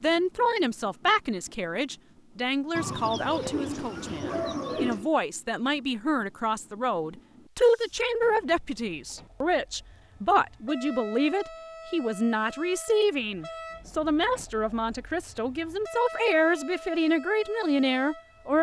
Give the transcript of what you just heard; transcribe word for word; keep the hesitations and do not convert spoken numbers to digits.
Then, throwing himself back in his carriage, Danglars called out to his coachman, in a voice that might be heard across the road, "To the Chamber of Deputies!" Rich. But, would you believe it? He was not receiving. So the master of Monte Cristo gives himself airs befitting a great millionaire,